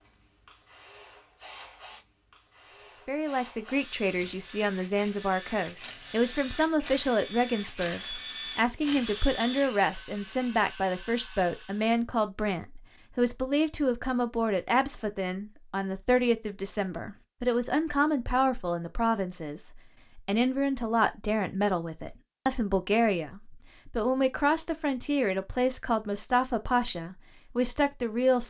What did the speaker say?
Very like the Greek traders you see on the Zanzibar coast. It was from some official at Regensburg, asking him to put under arrest and send back by the first boat a man called Brant, who is believed to have come aboard at Absfothin on the 30th of December. But it was uncommon powerful in the provinces, and Enver and Talaat daren't meddle with it. Enough in Bulgaria. But when we crossed the frontier at a place called Mustafa Pasha, we struck the real